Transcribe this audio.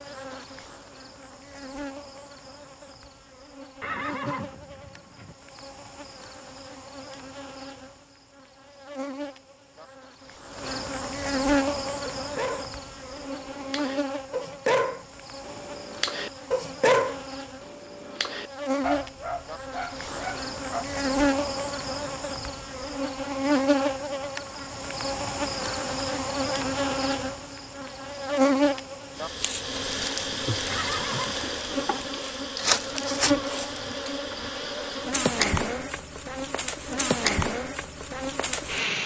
(no speech)